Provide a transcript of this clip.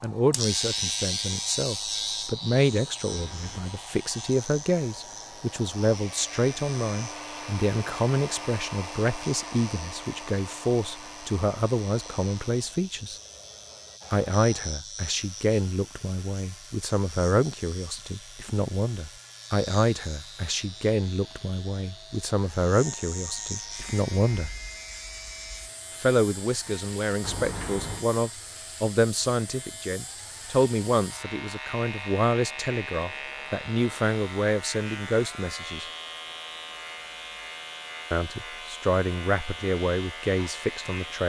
an ordinary circumstance in itself, but made extraordinary by the fixity of her gaze, which was levelled straight on mine, and the uncommon expression of breathless eagerness which gave force to her otherwise commonplace features. I eyed her as she again looked my way, with some of her own curiosity, if not wonder. I eyed her as she again looked my way, with some of her own curiosity, if not wonder. Fellow with whiskers and wearing spectacles, one of them scientific gent, told me once that it was a kind of wireless telegraph, that newfangled way of sending ghost messages. Mounted, striding rapidly away with gaze fixed on the trail.